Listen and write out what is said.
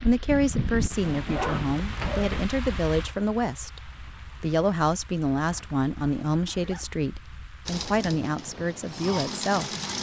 When the Careys had first seen their future home, they had entered the village from the west, the yellow house being the last one on the elm-shaded street, and quite on the outskirts of Beulah itself.